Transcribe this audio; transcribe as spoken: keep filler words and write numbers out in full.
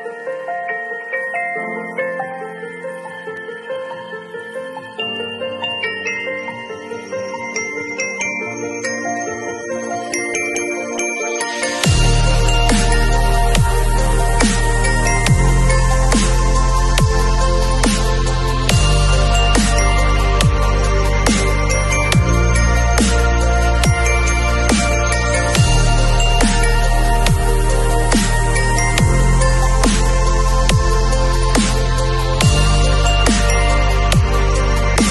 (no speech)